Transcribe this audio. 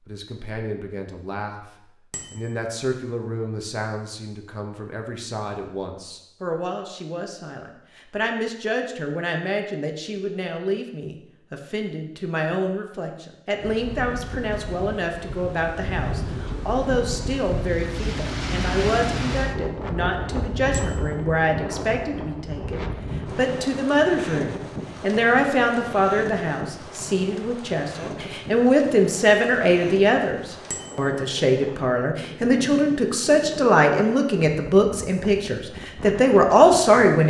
But his companion began to laugh, and in that circular room the sounds seemed to come from every side at once. For a while she was silent, but I misjudged her when I imagined that she would now leave me, offended to my own reflection. At length I was pronounced well enough to go about the house, although still very feeble, and I was conducted, not to the judgment room where I had expected to be taken, but to the mother's room. And there I found the father of the house, seated with Chester, and with them 7 or 8 of the others. Martha shaded parlor, and the children took such delight in looking at the books and pictures that they were all sorry when